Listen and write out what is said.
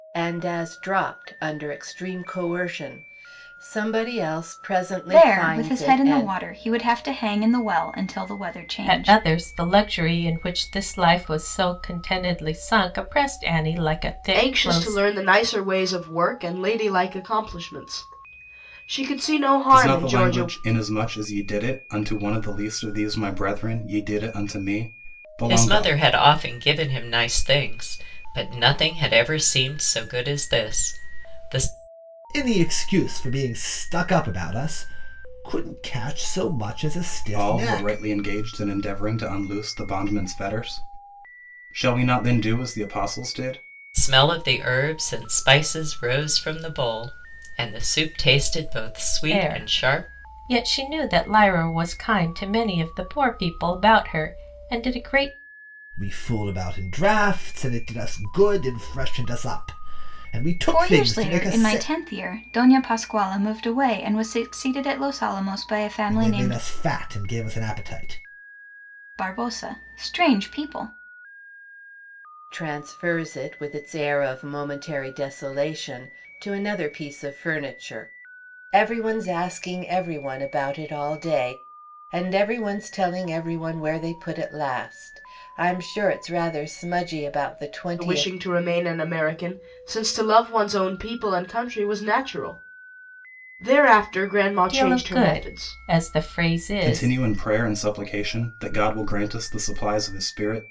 and as dropped under extreme coercion. Somebody else presently finds with his head in the water, he would have to hang in the well until the weather changed. At others, the luxury in which this life was so contentedly sunk oppressed Annie like a thick, anxious to learn the nicer ways of work and ladylike accomplishments. She could see no harm in Georgia. Inasmuch as ye did it unto one of the least of these my brethren, ye did it unto me. His mother had often given him nice things, but nothing had ever seemed so good as this. Any excuse for being stuck up about us couldn't catch so much as a stiff neck. All were rightly engaged in endeavoring to unloose the bondman's fetters. Shall we not then do as the apostles did? The smell of the herbs and spices rose from the bowl, and the soup tasted both sweet and sharp. Yet she knew that Lyra was kind to many of the poor people about her, and did a great... We fooled about in drafts, and it did us good and freshened us up. And we took 4 years later, in my 10th year, Doña Pascuala moved away and was succeeded at Los Alamos by a family named... They made us fat and gave us an appetite. Barbosa. Strange people. Transfers it with its air of momentary desolation to another piece of furniture. Everyone's asking everyone about it all day, and everyone's telling everyone where they put it last. I'm sure it's rather smudgy about the 20th... Wishing to remain an American, since to love one's own people and country was natural. Thereafter, Grandma changed her methods. As the phrase is... Continue in prayer and supplication that God will grant us the supplies of His Spirit,